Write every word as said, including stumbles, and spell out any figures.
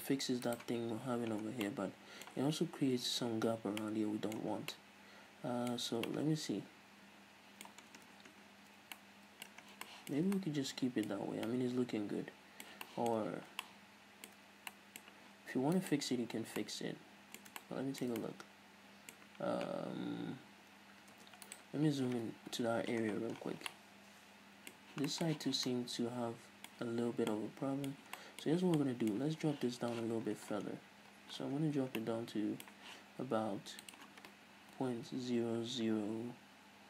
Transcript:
fixes that thing we're having over here, but it also creates some gap around here we don't want. Uh, so let me see. Maybe we could just keep it that way. I mean, it's looking good. Or if you want to fix it, you can fix it. But let me take a look. Um, let me zoom in to that area real quick. This side too seems to have a little bit of a problem. So here's what we're going to do. Let's drop this down a little bit further. So I'm going to drop it down to about zero point zero zero